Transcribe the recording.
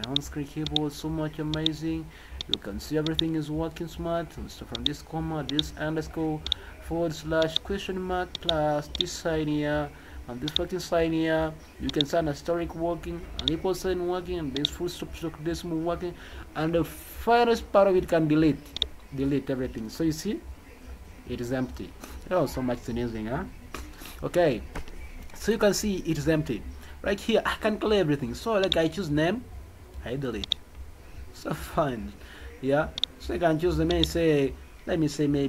on-screen keyboard so much amazing. You can see everything is working smart. So from this comma, this underscore / question mark plus this sign here and this fucking sign here, you can see an asterisk working, an equal sign working, and this full stop stroke decimal working, and the finest part of it can delete everything. So you see, it is empty. Oh, so much amazing, huh? Okay, so you can see it is empty. Right here, I can clear everything. So like I choose name, I delete. So fine, yeah. So I can choose the name. Say, let me say maybe